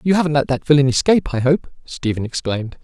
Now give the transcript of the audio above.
"You haven't let that villain escape, I hope?" Stephen exclaimed.